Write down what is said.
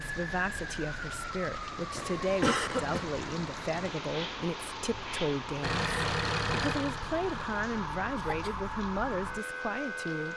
vivacity of her spirit, which today was doubly indefatigable in its tiptoe dance, because it was played upon and vibrated with her mother's disquietude.